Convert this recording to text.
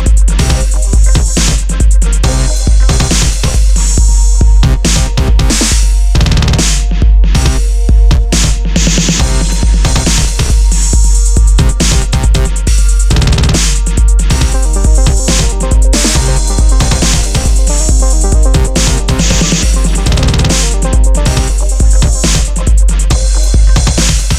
(no speech)